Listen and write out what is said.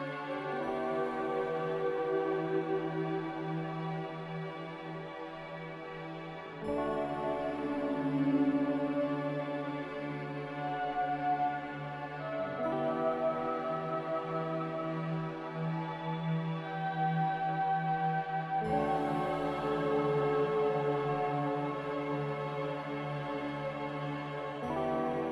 (no speech)